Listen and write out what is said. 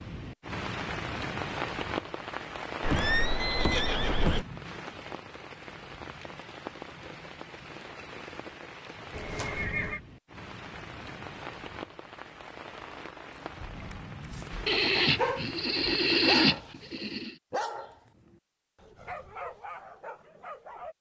(no speech)